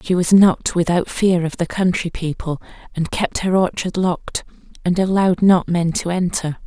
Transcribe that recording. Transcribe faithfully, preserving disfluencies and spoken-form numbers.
She was not without fear of the country people, and kept her orchard locked, and allowed not men to enter.